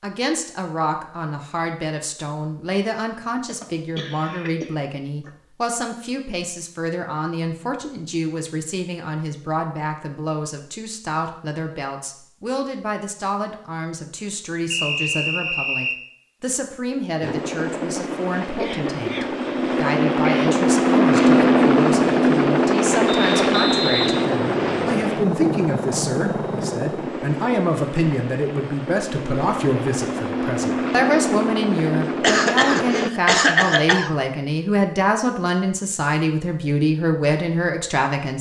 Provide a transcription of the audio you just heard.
Against a rock on a hard bed of stone lay the unconscious figure of Marguerite Blakeney, while some few paces further on the unfortunate Jew was receiving on his broad back the blows of 2 stout leather belts, wielded by the stolid arms of 2 sturdy soldiers of the Republic. The supreme head of the church was a foreign potentate, guided by interests almost different from those of the community, sometimes contrary to them. "I have been thinking of this, sir," he said, "and I am of opinion that it would be best to put off your visit for the present." The cleverest woman in Europe, the elegant and fashionable Lady Blakeney, who had dazzled London society with her beauty, her wit, and her extravagance,